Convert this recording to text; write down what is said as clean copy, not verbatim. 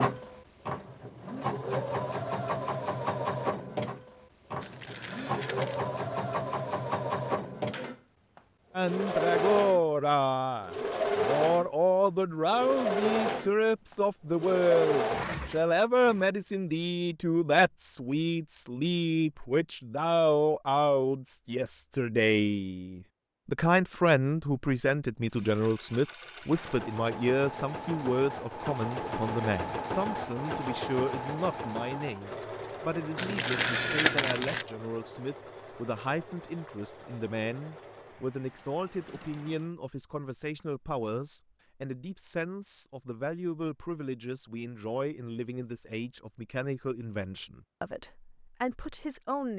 Mandragora, nor all the drowsy syrups of the world shall ever medicine thee to that sweet sleep which thou owedst yesterday." The kind friend who presented me to General Smith whispered in my ear some few words of comment upon the man. Thompson, to be sure, is not my name, but it is needless to say that I left General Smith with a heightened interest in the man, with an exalted opinion of his conversational powers, and a deep sense of the valuable privileges we enjoy in living in this age of mechanical invention. Of it, and put his own